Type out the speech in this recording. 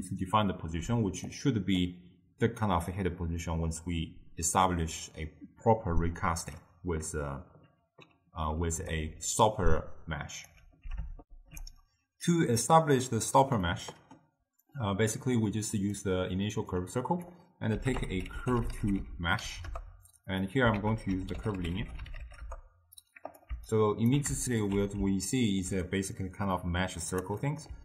to define the position, which should be the kind of header position once we establish a proper recasting with a stopper mesh. To establish the stopper mesh, basically we just use the initial curve circle and take a curve to mesh. And here I'm going to use the curve linear. So immediately what we see is basically kind of mesh circle things.